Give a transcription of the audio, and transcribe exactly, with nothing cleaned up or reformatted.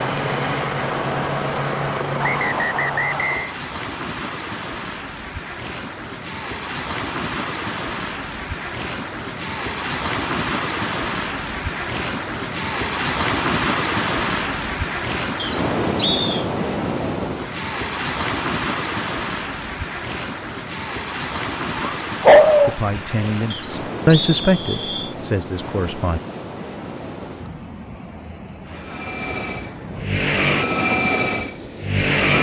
Occupied ten minutes. I suspected, says this correspondent.